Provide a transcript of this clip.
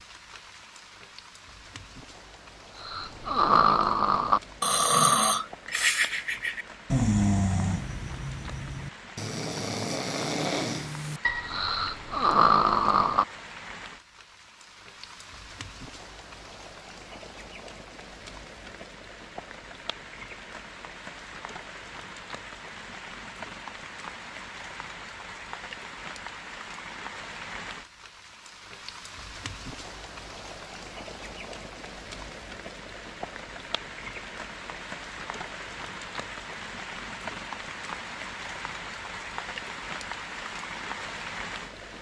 (no speech)